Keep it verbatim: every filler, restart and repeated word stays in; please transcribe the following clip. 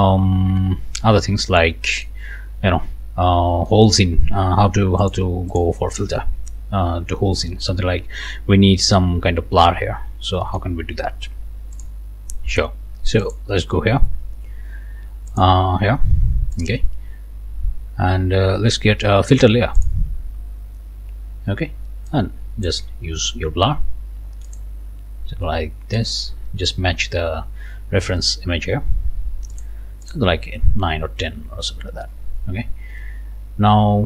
um, other things like you know uh, holes in uh, how to how to go for filter uh, to holes in something like we need some kind of blur here. So how can we do that? Sure. So let's go here, uh, here, okay, and uh, let's get a filter layer. Okay, and just use your blur. So like this, just match the reference image here, something like nine or ten or something like that. Okay, now